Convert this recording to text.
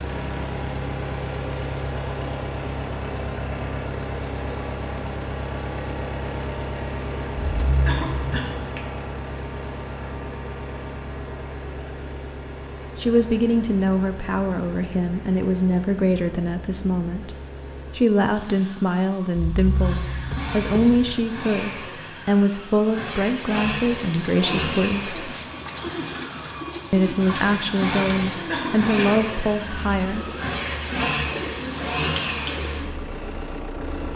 She was beginning to know her power over him, and it was never greater than at this moment. She laughed and smiled and dimpled as only she could, and was full of bright glances and gracious words. That he was actually going, and her love pulsed higher.